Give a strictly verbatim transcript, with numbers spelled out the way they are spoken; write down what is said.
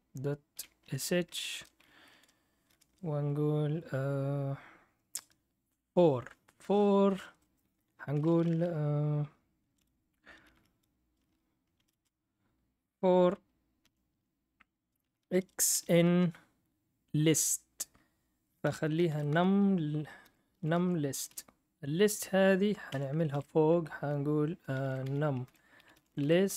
دوت اس اتش ونقول آه فور فور هنقول آه فور اكس ان list، فخليها num num list. الليست هذه هنعملها فوق، هنقول آه num list